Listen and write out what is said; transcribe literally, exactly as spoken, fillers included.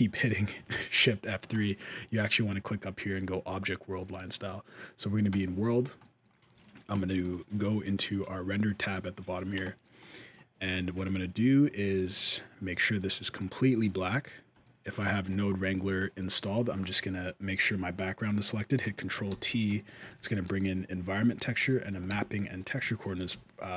keep hitting Shift F three, you actually want to click up here and go Object World Line Style. So we're going to be in World. I'm going to go into our Render tab at the bottom here. And what I'm going to do is make sure this is completely black. If I have Node Wrangler installed, I'm just going to make sure my background is selected, hit Control T. It's going to bring in environment texture and a mapping and texture coordinates uh,